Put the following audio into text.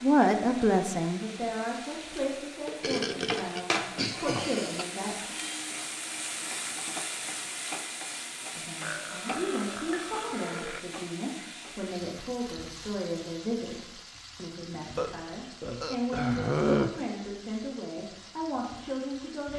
What a blessing. But there are some places that don't put in with that. You don't see a fire, Virginia, when they get told the story of their visit, Mrs. McIntyre. And when the little friends are sent away, I want the children to go there.